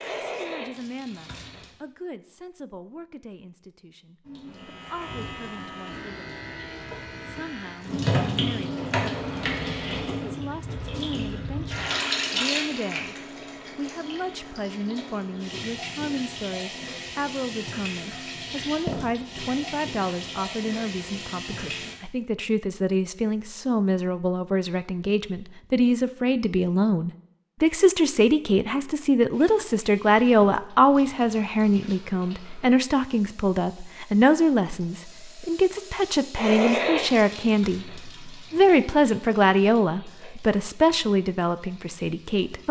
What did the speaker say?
This college is a man master, a good, sensible, workaday institution, awfully curving towards liberty. Somehow, married it has lost its feeling of adventure. Dear Madame, we have much pleasure in informing you that your charming story, Averil's Atonement, has won the prize of $25 offered in our recent competition. I think the truth is that he is feeling so miserable over his wrecked engagement that he is afraid to be alone. Big sister Sadie Kate has to see that little sister Gladiola always has her hair neatly combed and her stockings pulled up and knows her lessons and gets a touch of petting and her share of candy. Very pleasant for Gladiola, but especially developing for Sadie Kate.